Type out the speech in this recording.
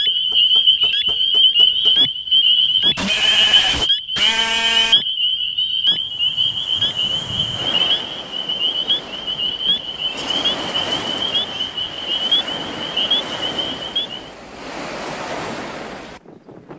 (no speech)